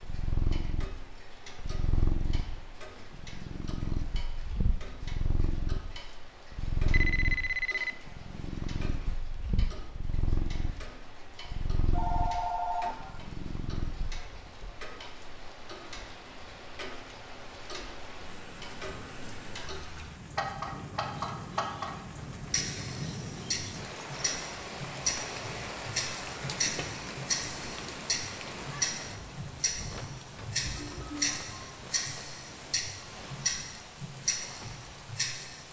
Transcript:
(no speech)